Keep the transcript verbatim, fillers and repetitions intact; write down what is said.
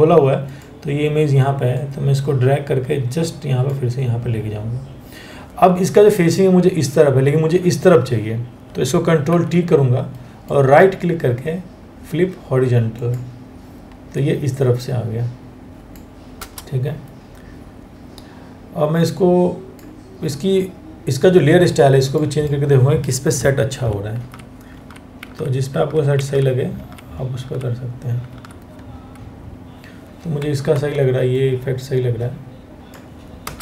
खोला हुआ है तो ये इमेज यहाँ पे है, तो मैं इसको ड्रैग करके जस्ट यहाँ पे फिर से यहाँ पे लेके जाऊँगा। अब इसका जो फेसिंग है मुझे इस तरफ है, लेकिन मुझे इस तरफ चाहिए, तो इसको कंट्रोल टी करूँगा और राइट क्लिक करके फ्लिप हॉरिजॉन्टल, तो ये इस तरफ से आ गया। ठीक है, और मैं इसको इसकी इसका जो लेयर स्टाइल है इसको भी चेंज करके देखूँगा किस पे सेट अच्छा हो रहा है। तो जिस पे आपको सेट सही लगे आप उस पर कर सकते हैं। तो मुझे इसका सही लग रहा है, ये इफेक्ट सही लग रहा है।